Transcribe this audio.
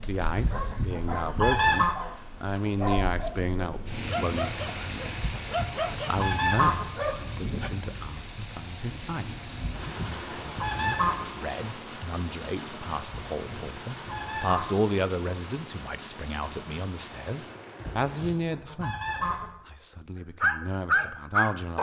The ice being now broken, I mean the ice being now closed. I was now in a position to ask the scientist ice. Red and undraped past the hall porter, past all the other residents who might spring out at me on the stairs. As we neared the flat, I suddenly became nervous about Algernon.